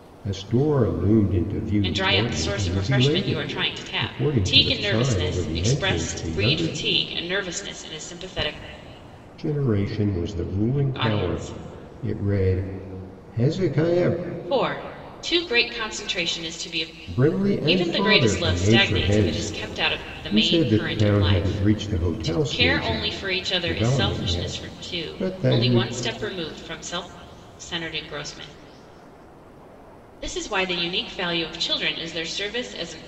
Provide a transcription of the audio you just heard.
A store loomed into view. And dry up the source of refreshment you are trying to tap. Fatigue and nervousness expressed breed fatigue and nervousness in a sympathetic. Generation was the ruling power. It read, Hezekiah 4. Too great concentration is to be even the greatest love stagnates if it is kept out of the main current of life. To care only for each other is selfishness for two, only one step removed from self-centered engrossment. This is why the unique value of children is their service as an